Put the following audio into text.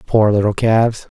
Poor little calves.